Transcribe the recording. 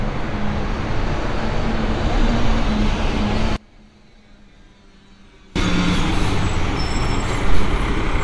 (no speech)